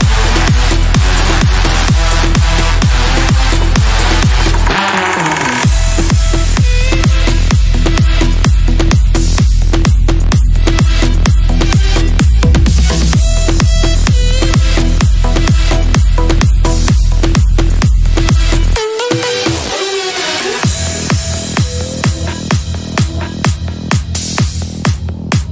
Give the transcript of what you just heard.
(no speech)